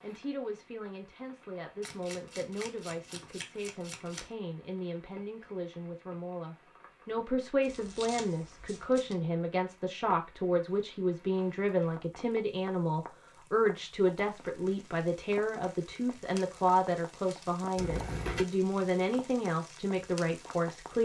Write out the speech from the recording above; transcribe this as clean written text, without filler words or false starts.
and Tito was feeling intensely at this moment that no devices could save him from pain in the impending collision with Romola. No persuasive blandness could cushion him against the shock towards which he was being driven like a timid animal, urged to a desperate leap by the terror of the tooth and the claw that are close behind it. It would do more than anything else to make the right course clear.